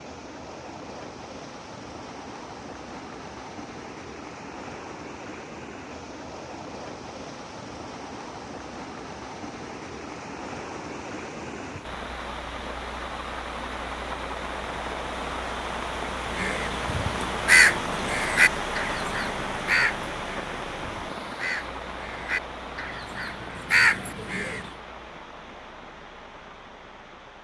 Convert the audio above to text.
(no speech)